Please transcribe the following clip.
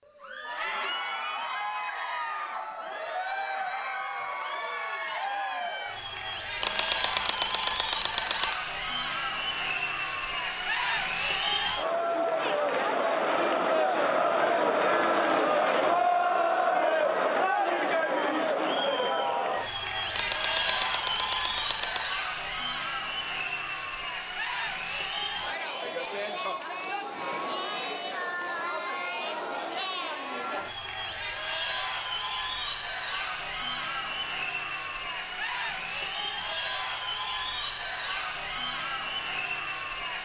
(no speech)